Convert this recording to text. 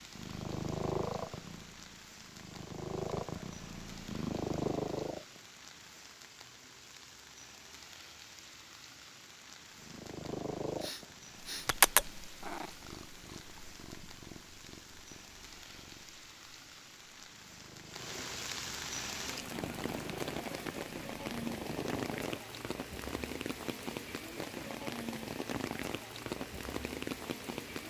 (no speech)